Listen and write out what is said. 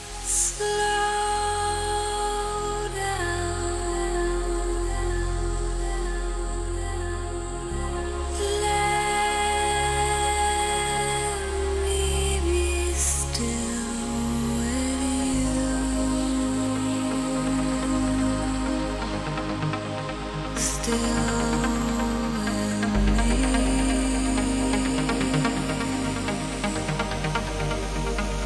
(no speech)